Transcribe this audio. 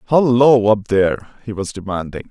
"Hello up there," he was demanding.